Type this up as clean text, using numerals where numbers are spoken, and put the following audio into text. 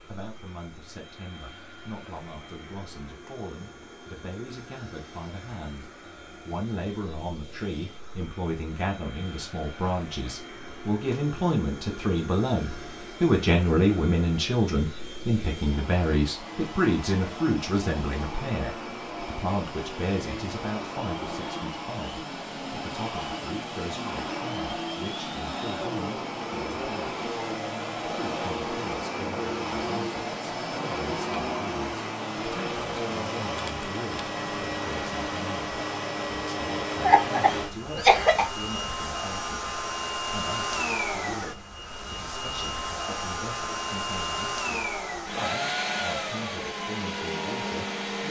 About the month of September, not long after the blossoms have fallen, the berries are gathered by the hand. One labourer on the tree, employed in gathering the small branches, will give employment to 3 below, who are generally women and children, in picking the berries. It breeds in a fruit resembling a pear. The plant which bears it is about 5 or 6 feet high. At the top of the fruit grows a red flower, which, when full blown, bears a pear. The fruit can be pears, oranges, insects, and very small beans. Potatoes are yellow and blue. The pears are green. Pears are also friendly to earthworms who are not penetrated, and are safe for wood. It is specially for picking vessels containing nectar, and, on account of its buoyancy in water,